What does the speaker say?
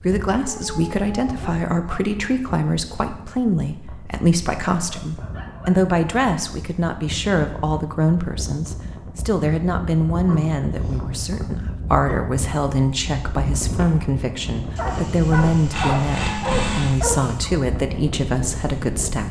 Through the glasses, we could identify our pretty tree climbers quite plainly, at least by costume. And though by dress we could not be sure of all the grown persons, still there had not been one man that we were certain of. Barter was held in check by his firm conviction that there were men to be met, and we saw to it that each of us had a good stack